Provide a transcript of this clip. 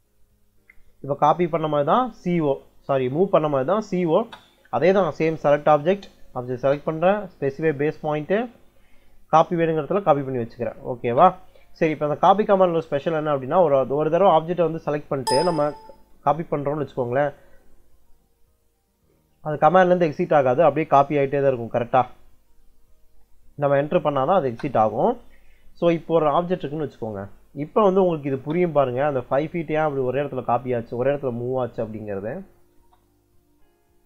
இப்போ காப்பி பண்ண மாதிரி தான் CO மூவ் பண்ண மாதிரி தான் CO அதே தான் சேம் செலக்ட் ஆப்ஜெக்ட் செலக்ட் பண்ணுறேன் specify base point copy வேணுங்கிறதுல copy பண்ணி வச்சுக்கிறேன் ஓகேவா சரி இப்போ அந்த காப்பி கமாண்டில் ஸ்பெஷல் என்ன அப்படின்னா ஒரு தடவை ஆப்ஜெக்டை வந்து செலக்ட் பண்ணிட்டு நம்ம காப்பி பண்ணுறோம்னு வச்சுக்கோங்களேன் அது கமாண்ட்லேருந்து எக்ஸிட் ஆகாது அப்படியே காப்பி ஆகிட்டே தான் இருக்கும் கரெக்டாக நம்ம என்ட்ரு பண்ணால் தான் அது எக்ஸிட் ஆகும் ஸோ இப்போ ஒரு ஆப்ஜெக்ட் இருக்குன்னு வச்சுக்கோங்க இப்போ வந்து உங்களுக்கு இது புரியும் பாருங்கள் அந்த 5 feet ஏன் அப்படி ஒரே இடத்துல காப்பி ஆச்சு ஒரே இடத்துல மூவ் ஆச்சு அப்படிங்கிறது